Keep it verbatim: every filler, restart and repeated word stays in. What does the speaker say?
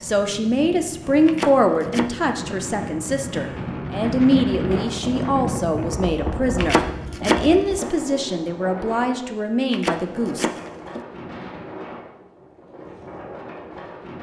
So she made a spring forward and touched her second sister, and immediately she also was made a prisoner, and in this position they were obliged to remain by the goose